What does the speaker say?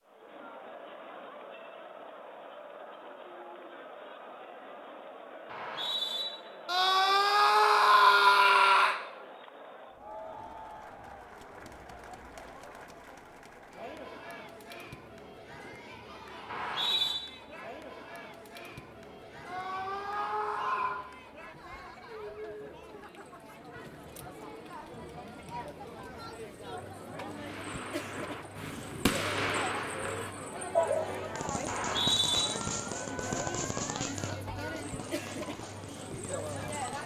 (no speech)